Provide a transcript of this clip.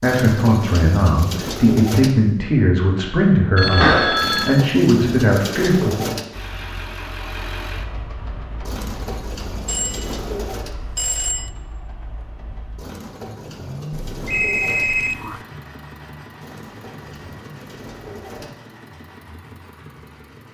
As her thoughts ran on, the indignant tears would spring to her eyes, and she would spit out fearful.